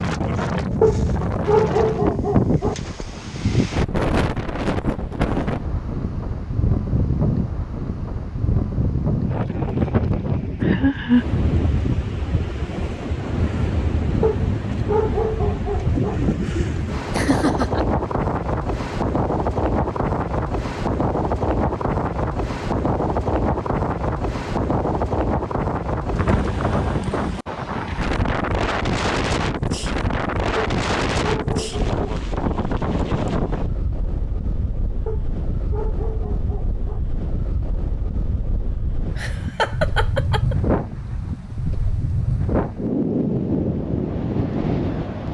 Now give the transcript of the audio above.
(no speech)